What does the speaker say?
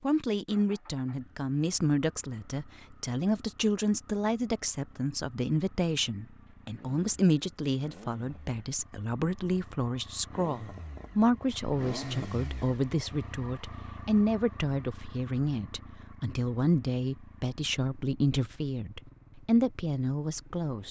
Promptly in return had come Miss Murdoch's letter telling of the children's delighted acceptance of the invitation, and almost immediately had followed Patty's elaborately flourished scrawl. Margaret always chuckled over this retort and never tired of hearing it, until one day Patty sharply interfered, and the piano was closed.